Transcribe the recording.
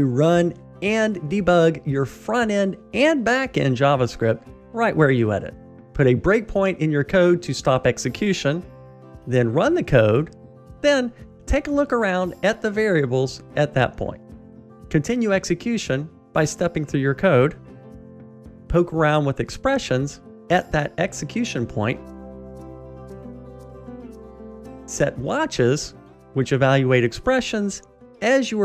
run and debug your front end and back end JavaScript right where you edit. Put a breakpoint in your code to stop execution, then run the code, then take a look around at the variables at that point. Continue execution by stepping through your code, poke around with expressions at that execution point, set watches which evaluate expressions as you are